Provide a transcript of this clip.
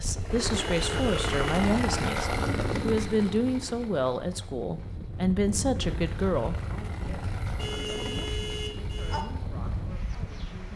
This is Grace Forrester, my youngest niece, who has been doing so well at school and been such a good girl.